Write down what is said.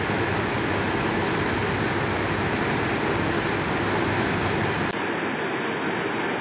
(no speech)